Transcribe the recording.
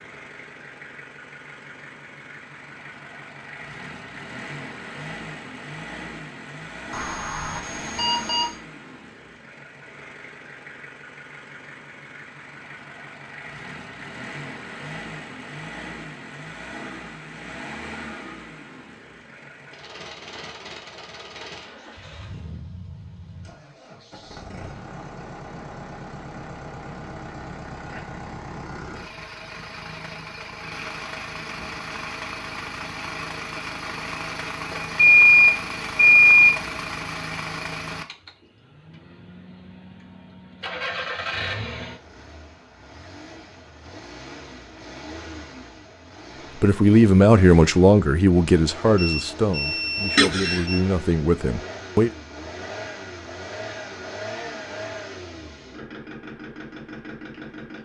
But if we leave him out here much longer, he will get as hard as a stone. We shall be able to do nothing with him. Wait.